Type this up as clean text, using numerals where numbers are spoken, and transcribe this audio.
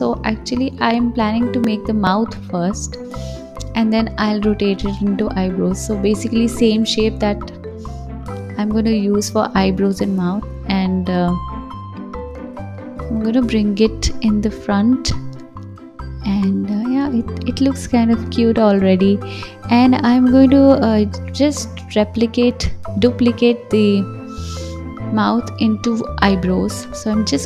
So actually I am planning to make the mouth first and then I'll rotate it into eyebrows. So basically same shape that I'm going to use for eyebrows and mouth, and I'm going to bring it in the front, and yeah, it looks kind of cute already. And I'm going to just duplicate the mouth into eyebrows. So I'm just